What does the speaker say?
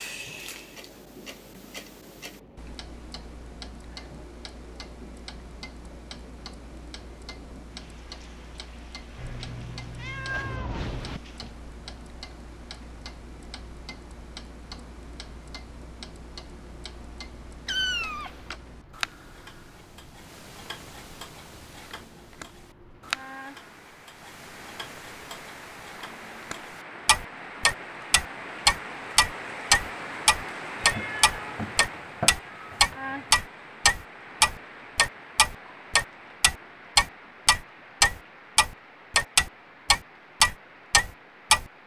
(no speech)